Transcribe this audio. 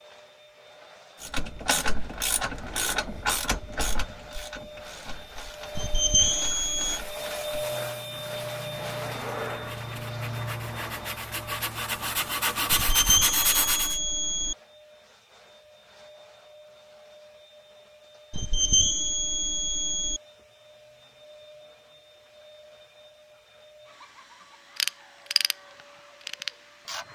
(no speech)